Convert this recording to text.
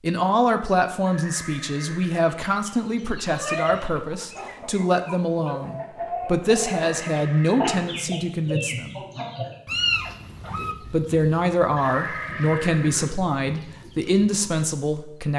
In all our platforms and speeches, we have constantly protested our purpose to let them alone, but this has had no tendency to convince them. But there neither are, nor can be supplied, the indispensable connections.